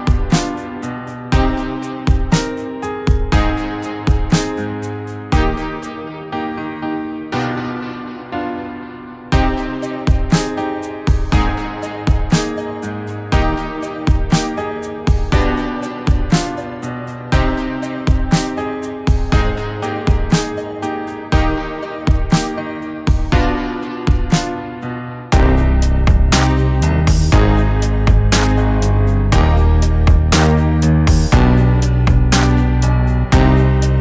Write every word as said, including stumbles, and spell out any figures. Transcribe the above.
(no speech)